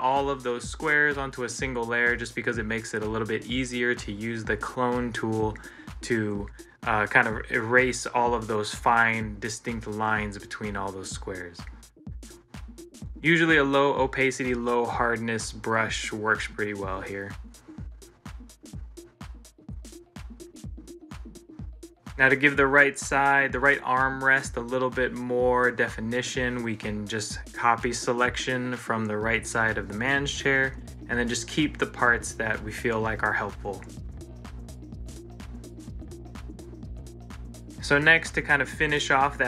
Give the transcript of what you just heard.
all of those squares onto a single layer just because it makes it a little bit easier to use the clone tool to kind of erase all of those fine, distinct lines between all those squares. Usually a low opacity, low hardness brush works pretty well here. Now to give the right side, the right armrest a little bit more definition, we can just copy selection from the right side of the man's chair and then just keep the parts that we feel like are helpful. So next, to kind of finish off that